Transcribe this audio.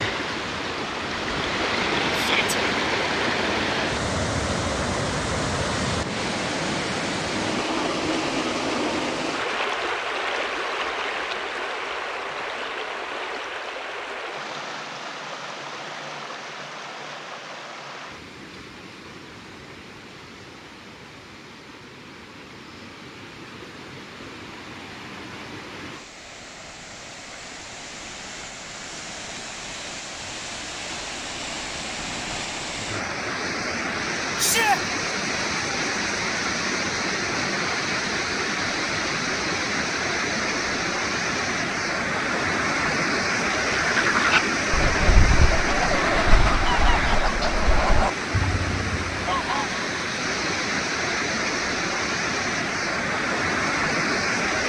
(no speech)